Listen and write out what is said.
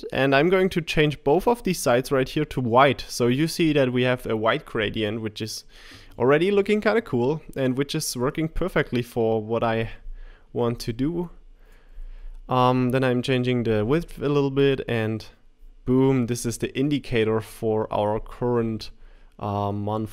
And I'm going to change both of these sides right here to white. So you see that we have a white gradient, which is already looking kind of cool and which is working perfectly for what I want to do. Then I'm changing the width a little bit and boom, this is the indicator for our current month